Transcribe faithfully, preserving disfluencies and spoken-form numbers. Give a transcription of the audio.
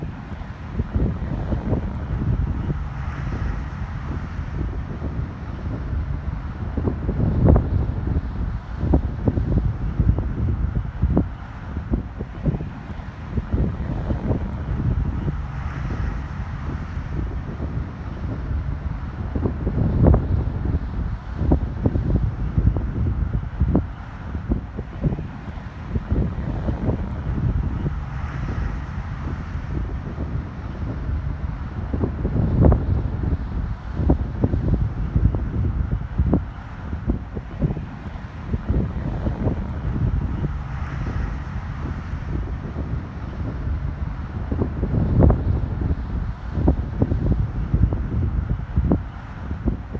(no speech)